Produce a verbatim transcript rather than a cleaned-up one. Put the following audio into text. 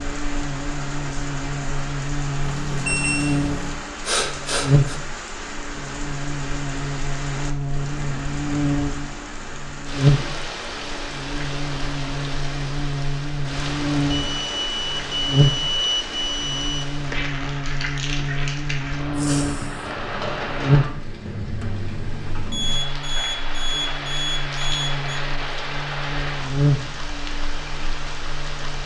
Mm-hmm.